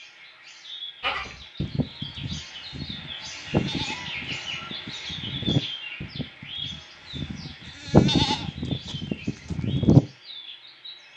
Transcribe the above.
(no speech)